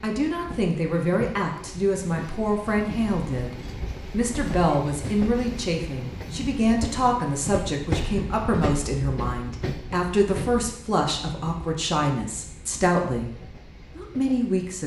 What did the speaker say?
I do not think they were very apt to do as my poor friend Hale did. Mr. Bell was inwardly chafing. She began to talk on the subject which came uppermost in her mind, after the first flush of awkward shyness, stoutly. Not many weeks